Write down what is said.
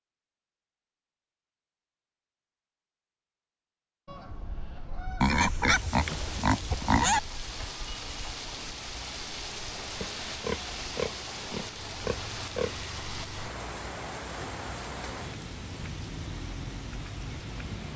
(no speech)